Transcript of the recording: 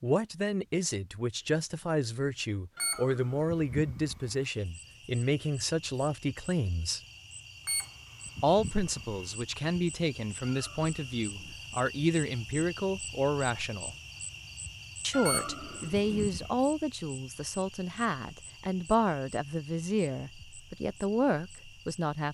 What then is it which justifies virtue, or the morally good disposition, in making such lofty claims? All principles which can be taken from this point of view are either empirical or rational. Short, they used all the jewels the Sultan had and borrowed of the vizier, but yet the work was not half